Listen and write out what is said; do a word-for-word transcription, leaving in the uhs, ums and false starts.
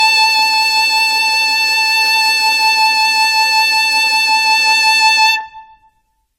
(no speech)